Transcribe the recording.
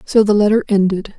So the letter ended.